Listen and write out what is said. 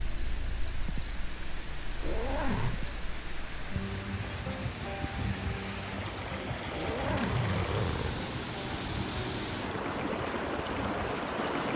(no speech)